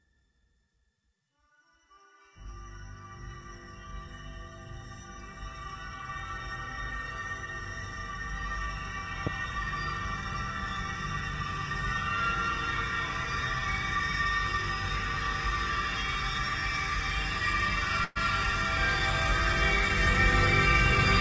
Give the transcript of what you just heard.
(no speech)